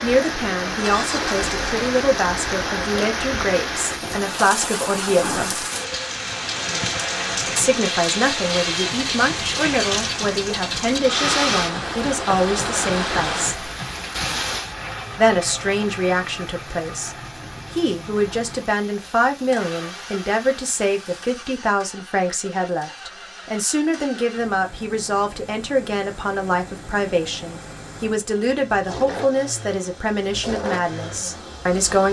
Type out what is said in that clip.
Near the pan, he also placed a pretty little basket of Vimetru grapes and a flask of orvieto. It signifies nothing whether you eat much or little, whether you have 10 dishes or 1, it is always the same price. Then a strange reaction took place. He, who had just abandoned 5 million, endeavored to save the 50,000 francs he had left, and sooner than give them up, he resolved to enter again upon a life of privation. He was deluded by the hopefulness that is a premonition of madness. Time is going